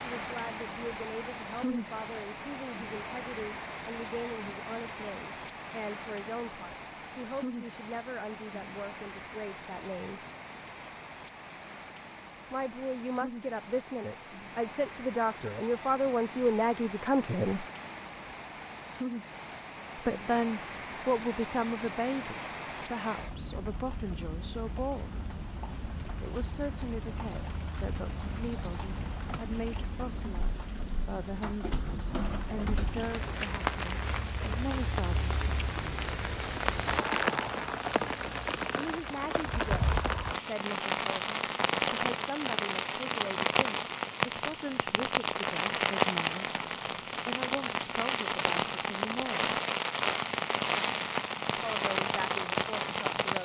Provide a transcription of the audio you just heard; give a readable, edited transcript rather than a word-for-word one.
was glad that he had been able to help his father in proving his integrity and regaining his honest name, and for his own part, he hoped he should never undo that work and disgrace that name. My boy, you must get up this minute. I've sent for the doctor, and your father wants you and Maggie to come to him. But then, what will become of the baby? Perhaps of a Popinjoy so born? It was certainly the case that Dr. Fleabody had made proselytes by the hundreds, and disturbed the happiness of many thousands. Mrs. Maggie to go, said Mrs. Bolton, because somebody must take away the thing. It wasn't wicked to go, said Mary, and I won't scold it about it any more. Oliver was back in the 4 o'clock below